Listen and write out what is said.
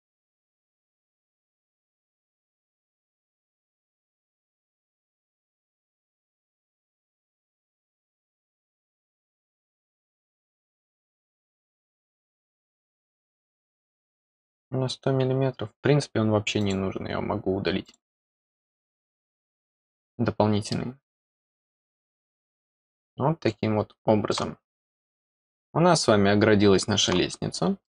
На 100 миллиметров. В принципе, он вообще не нужен, я могу удалить. Дополнительный. Вот таким вот образом. У нас с вами оградилась наша лестница.